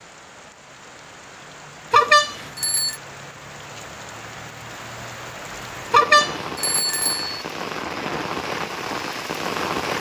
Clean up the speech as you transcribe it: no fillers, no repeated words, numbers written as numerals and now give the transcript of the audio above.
(no speech)